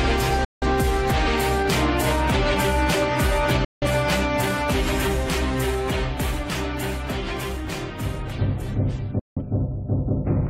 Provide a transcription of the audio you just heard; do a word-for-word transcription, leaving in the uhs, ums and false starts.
(no speech)